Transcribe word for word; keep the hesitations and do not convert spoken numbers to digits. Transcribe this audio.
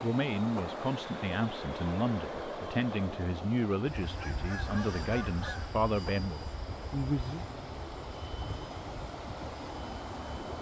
Romain was constantly absent in London, attending to his new religious duties under the guidance of Father Benwell.